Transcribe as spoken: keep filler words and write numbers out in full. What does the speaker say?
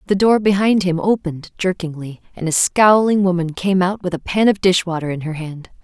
The door behind him opened jerkingly, and a scowling woman came out with a pan of dishwater in her hand.